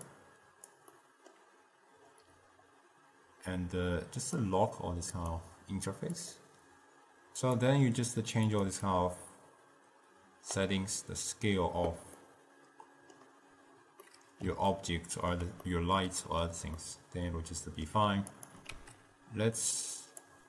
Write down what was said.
and just to lock all this kind of interface. So then you just change all this kind of settings, the scale of your objects or your lights or other things, then it will just be fine. Let's